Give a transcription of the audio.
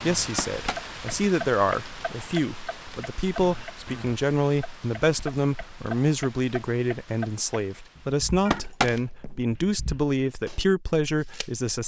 "Yes," he said, "I see that there are, a few, but the people, speaking generally, and the best of them, are miserably degraded and enslaved. Let us not, then, be induced to believe that pure pleasure is the